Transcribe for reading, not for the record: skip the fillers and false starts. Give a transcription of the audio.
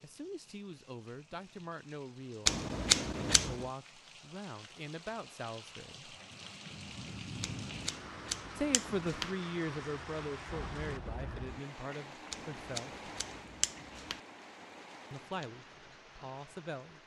As soon as tea was over, Dr. Martineau realized to walk round and about Salisbury. Save for the 3 years of her brother's short married life, it had been part of herself. And the flyleaf, Paul Savelli,